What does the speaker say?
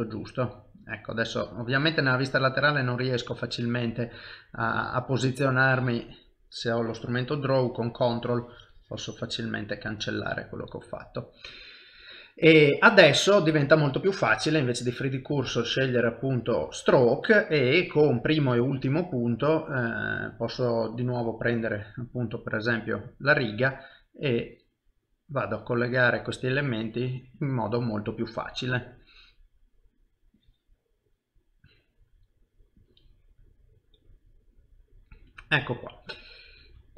giusto. Ecco, adesso ovviamente nella vista laterale non riesco facilmente a posizionarmi. Se ho lo strumento draw, con control posso facilmente cancellare quello che ho fatto. E adesso diventa molto più facile, invece di 3D Cursor, scegliere appunto stroke, e con primo e ultimo punto posso di nuovo prendere appunto per esempio la riga e vado a collegare questi elementi in modo molto più facile. Ecco qua.